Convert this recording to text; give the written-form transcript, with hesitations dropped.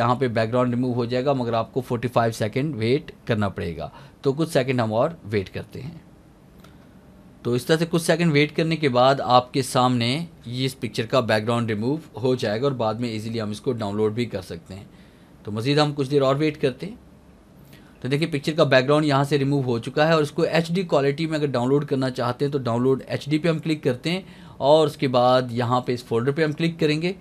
यहाँ पे background remove हो जाएगा, मगर आपको 45 सेकेंड वेट करना पड़ेगा। तो कुछ सेकंड हम और वेट करते हैं। तो इस तरह से कुछ सेकंड वेट करने के बाद आपके सामने ये इस पिक्चर का बैकग्राउंड रिमूव हो जाएगा और बाद में इजीली हम इसको डाउनलोड भी कर सकते हैं। तो मज़ीद हम कुछ देर और वेट करते हैं। तो देखिए पिक्चर का बैकग्राउंड यहाँ से रिमूव हो चुका है और इसको HD क्वालिटी में अगर डाउनलोड करना चाहते हैं तो डाउनलोड HD पे हम क्लिक करते हैं और उसके बाद यहाँ पे इस फोल्डर पे हम क्लिक करेंगे।